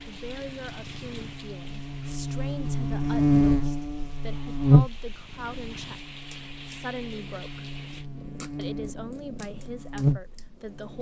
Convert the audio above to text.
The barrier of human feeling, strained to the utmost, that had held the crowd in check, suddenly broke. But it is only by his effort that the